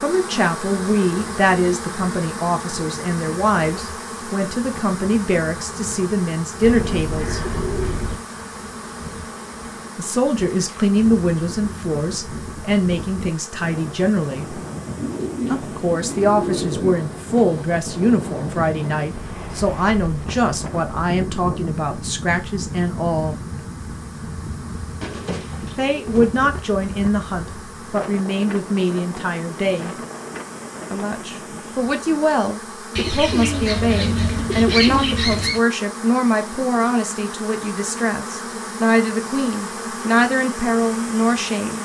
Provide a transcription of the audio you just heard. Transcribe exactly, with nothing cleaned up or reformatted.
From the chapel, we, that is, the company officers and their wives, went to the company barracks to see the men's dinner tables. The soldier is cleaning the windows and floors and making things tidy generally. Of course, the officers were in full dress uniform Friday night, so I know just what I am talking about, scratches and all. Faye would not join in the hunt, but remained with me the entire day. For much. For wit you well, the Pope must be obeyed, and it were not the Pope's worship, nor my poor honesty to wit you distress, neither the Queen, neither in peril nor shame.